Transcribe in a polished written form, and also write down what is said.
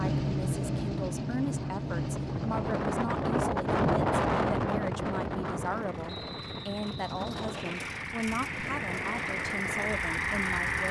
Mrs. Kendall's earnest efforts, Margaret was not easily convinced that marriage might be desirable, and that all husbands were not pattern after Tim Sullivan and Mike Will.